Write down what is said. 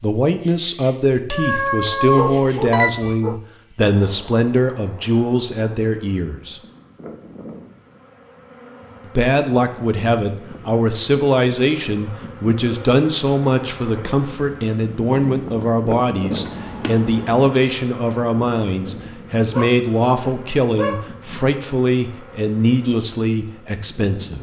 The whiteness of their teeth was still more dazzling than the splendor of jewels at their ears. Bad luck would have it, our civilization, which has done so much for the comfort and adornment of our bodies and the elevation of our minds, has made lawful killing frightfully and needlessly expensive.